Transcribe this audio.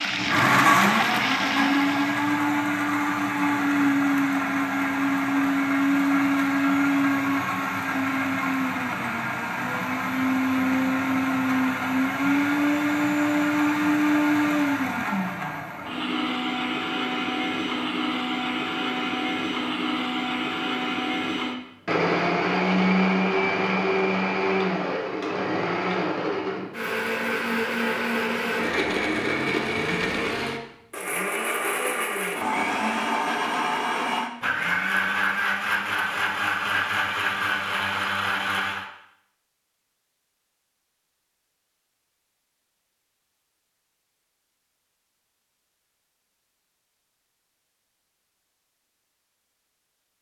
(no speech)